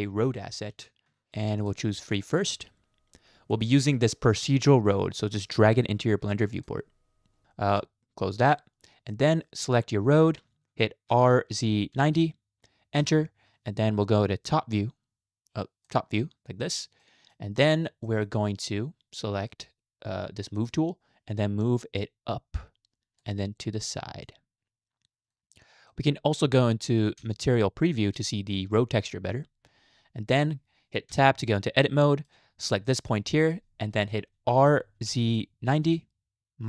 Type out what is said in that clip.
a road asset, and we'll choose free first. We'll be using this procedural road, so just drag it into your Blender viewport. Close that, and then select your road, hit RZ90, enter, and then we'll go to top view like this, and then we're going to select this move tool, and then move it up, and then to the side. We can also go into material preview to see the road texture better, and then hit tab to go into edit mode, select this point here, and then hit RZ90,